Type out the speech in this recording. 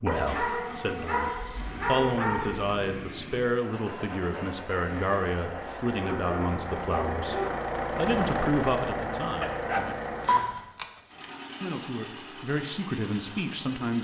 "Well," said Murray, following with his eyes the spare little figure of Miss Berengaria flitting about amongst the flowers, "I didn't approve of it at the time. Criminals who are very secretive in speech sometimes